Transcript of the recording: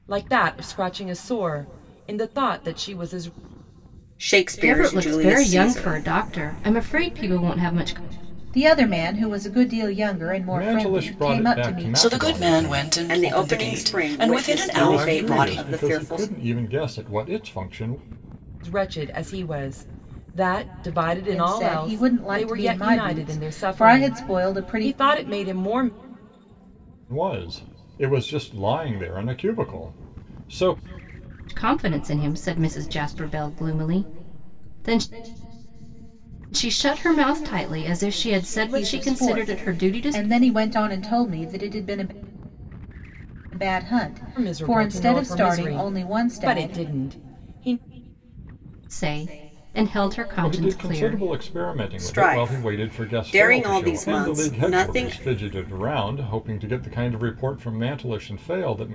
like that of scratching a sore, in the thought that she was as Shakespeare's Gilbert looks very young for a doctor. I'm afraid people won't have much. The other man, who was a good deal younger and more friendly, came up to me. So the good man went and opened the gate, and within an hour he brought him. Because he couldn't even guess at what its function was. Wretched as he was, that, divided in all else, he wouldn't like they were yet united in their suffering. For I had spoiled a pretty... He thought it made him more... It was just lying there in a cubicle. So... Confidence in him, said Mrs. Jasper Bell gloomily. Then she shut her mouth tightly, as if she had said what she considered it her duty to say. And then he went on and told me that it had been a bad hunt, for instead of starting only one stag... But it didn't. He... Say... and held her conscience clear. Considerable experimenting with it while he waited for guests. During all these months, nothing fidgeted around, hoping to get the kind of report from Mantelish and Fail that